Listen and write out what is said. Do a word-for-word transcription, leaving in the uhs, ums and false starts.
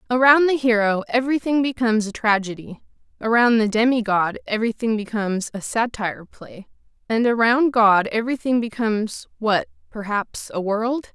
Around the hero, everything becomes a tragedy. Around the demigod, everything becomes a satire play. And around God, everything becomes, what, perhaps a world?